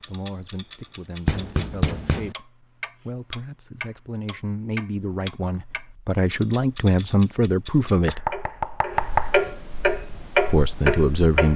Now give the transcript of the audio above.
The molar has been thick with them since they fell off shape. Well, perhaps this explanation may be the right one, but I should like to have some further proof of it. Worse than to observe him